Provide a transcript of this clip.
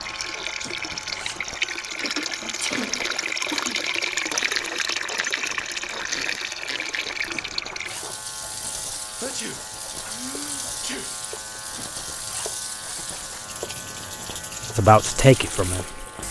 It's about to take it from him.